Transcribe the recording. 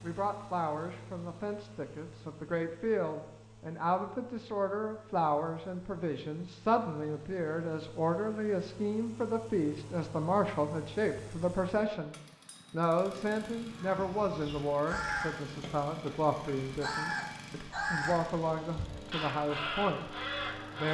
We brought flowers from the fence thickets of the great field, and out of the disorder of flowers and provisions suddenly appeared as orderly a scheme for the feast as the marshal had shaped for the procession. No, Santa never was in the war, said Mrs. Todd with lofty indifference, and walked along to the highest point.